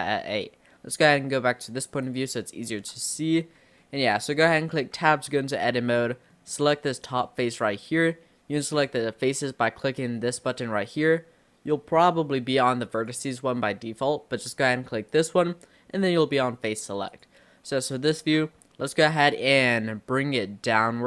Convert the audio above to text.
at 8. Let's go ahead and go back to this point of view so it's easier to see. And yeah, so go ahead and click tab to go into edit mode. Select this top face right here. You can select the faces by clicking this button right here. You'll probably be on the vertices one by default, but just go ahead and click this one, and then you'll be on face select. So this view, let's go ahead and bring it downward.